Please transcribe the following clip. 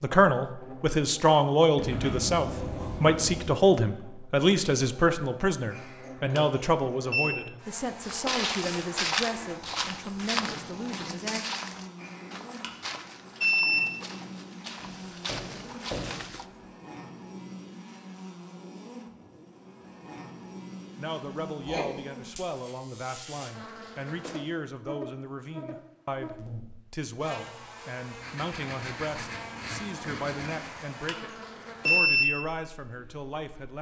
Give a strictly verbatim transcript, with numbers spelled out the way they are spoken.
The colonel, with his strong loyalty to the South, might seek to hold him, at least as his personal prisoner, and now the trouble was avoided. The sense of solitude under this aggressive and tremendous delusion was aggravating. Now the rebel yell began to swell along the vast line, and reach the ears of those in the ravine. Cried, "'Tis well," and, mounting on her breast, seized her by the neck and brake it. Nor did he arise from her till life had left